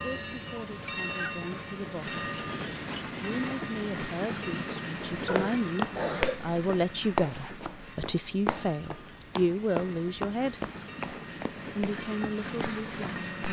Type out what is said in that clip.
If before this candle burns to the bottoms, you make me a pair of boots reaching to my knees, I will let you go. But if you fail, you will lose your head," and became a little blue flower.